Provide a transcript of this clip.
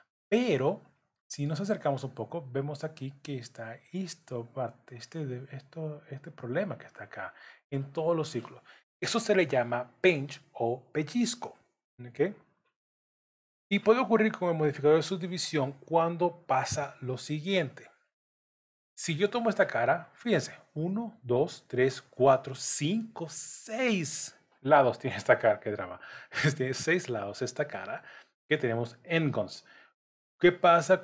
Pero si nos acercamos un poco, vemos aquí que está este problema que está acá en todos los ciclos. Eso se le llama pinch o pellizco. ¿Okay? Y puede ocurrir con el modificador de subdivisión cuando pasa lo siguiente. Si yo tomo esta cara, fíjense, 1, 2, 3, 4, 5, 6 lados tiene esta cara. Qué drama. Tiene 6 lados esta cara que tenemos n-gons. ¿Qué pasa